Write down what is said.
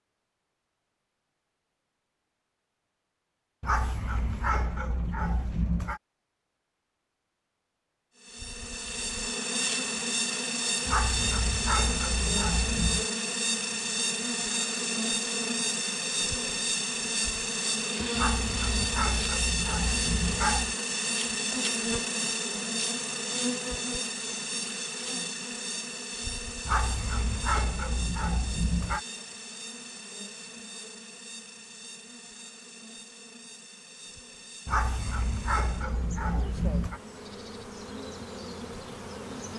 Okay.